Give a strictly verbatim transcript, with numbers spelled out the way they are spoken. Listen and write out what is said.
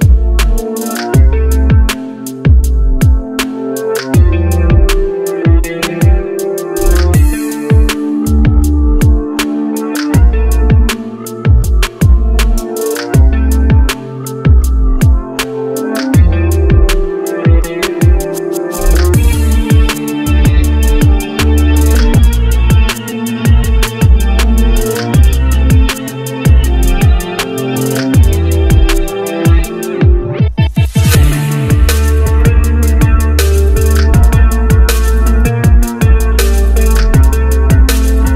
(no speech)